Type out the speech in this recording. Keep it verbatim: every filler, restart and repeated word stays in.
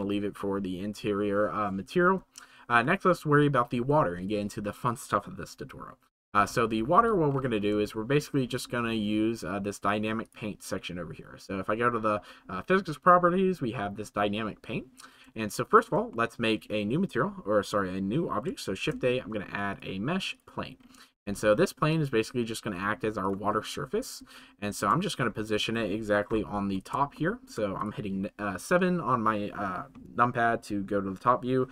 leave it for the interior uh, material. Uh, next, let's worry about the water and get into the fun stuff of this tutorial. Uh, so the water, what we're going to do is we're basically just going to use uh, this dynamic paint section over here. So if I go to the uh, physics properties, we have this dynamic paint. And so first of all, let's make a new material, or sorry, a new object. So Shift A, I'm going to add a mesh plane. And so this plane is basically just going to act as our water surface. And so I'm just going to position it exactly on the top here. So I'm hitting uh, seven on my uh, numpad to go to the top view.